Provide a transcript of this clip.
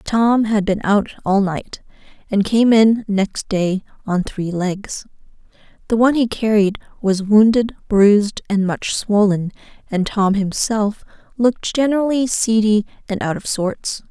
Tom had been out all night and came in next day on 3 legs. The one he carried was wounded, bruised, and much swollen, and Tom himself looked generally seedy and out of sorts.